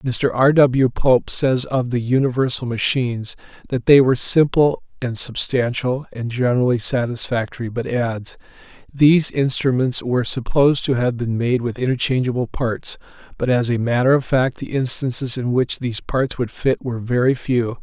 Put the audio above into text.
Mr. R.W. Pope says of the universal machines that they were simple and substantial and generally satisfactory, but adds, these instruments were supposed to have been made with interchangeable parts, but as a matter of fact the instances in which these parts would fit were very few,